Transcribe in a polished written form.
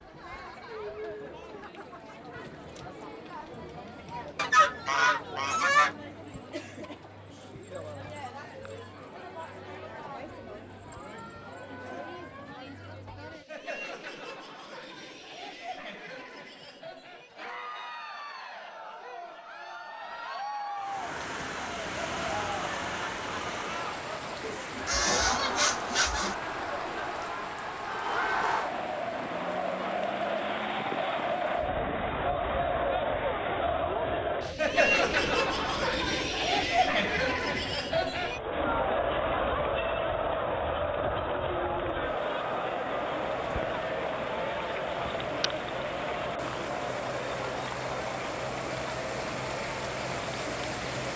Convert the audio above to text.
(no speech)